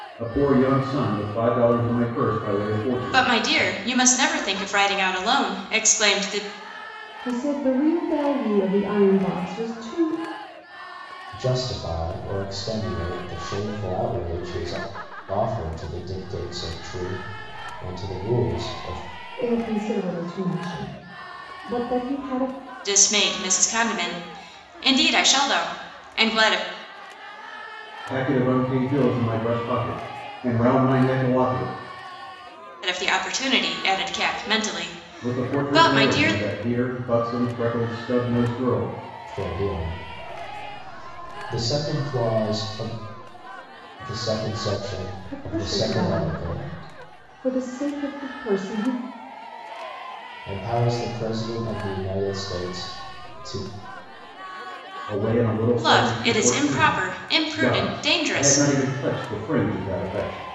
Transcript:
A poor young son with $5 in my purse by way of fortune. But my dear, you must never think of riding out alone, exclaimed the... He said the real value of the iron box was too... justify or extenuate the shameful outrages offered to the dictates of truth and to the rules of... ill-considerable too much. But that he had a... Dismayed Mrs. Condiment. Indeed, I shall though, and glad of... Packet of unpaid bills in my breast pocket, and round my neck a locket. Of the opportunity, added Cap mentally. With the portrait but, my dear... that dear, buxom, freckled, stub-nosed girl. For him. The second clause of the second section of the second article. For the sake of the person who... empowers the President of the United States to... away in a little... Love, it is improper, imprudent, dangerous. I had not even touched the fringe of that effect.